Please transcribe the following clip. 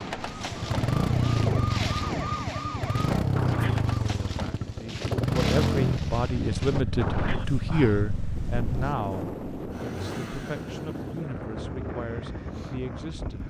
Everybody is limited to here and now. Hence, the perfection of the universe requires the existence